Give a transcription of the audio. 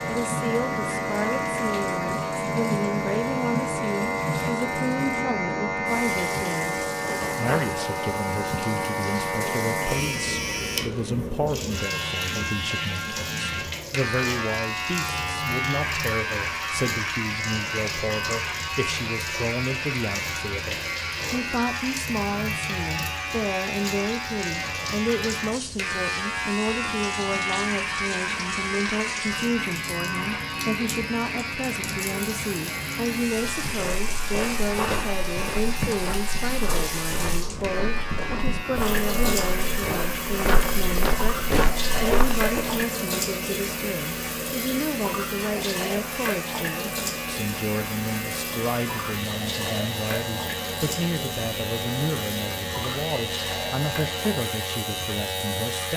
The seal with scarlet seal marks and the engraving on the seal is a cream color with violet band. Marius had given his key to the Inspector of Police. It was important, therefore, that he should make peace. The very wild beasts would not tear her, said the huge Negro porter, if she was thrown into the amphitheater. He thought them small and slim, fair and very pretty, and it was most important, in order to avoid long explanations and mental confusion for him, that he should not at present be undeceived. As you may suppose, Jane Grey the Haggard went through in spite of old Marguerite's bullet, which was put on every day for lunch and next morning's breakfast, and everybody handsomely gives it as good. Did you know that was the right way to make porridge dinner? St. Jordan in the stridable moments of anxiety was near the bed of a demure nailed to the wall, and not a shiver that she was directing her steps.